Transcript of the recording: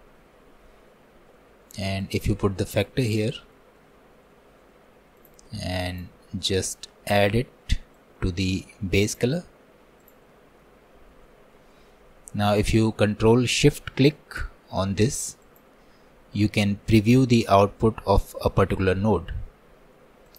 and if you put the factor here and just add it to the base color. Now if you control shift click on this, you can preview the output of a particular node.